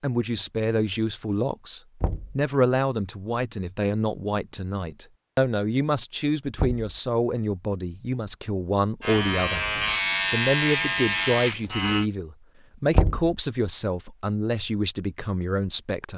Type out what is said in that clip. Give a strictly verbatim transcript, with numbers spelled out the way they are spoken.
And would you spare those useful locks? Never allow them to whiten if they are not white tonight. No, no, you must choose between your soul and your body. You must kill one or the other. The memory of the good drives you to the evil. Make a corpse of yourself unless you wish to become your own spectre.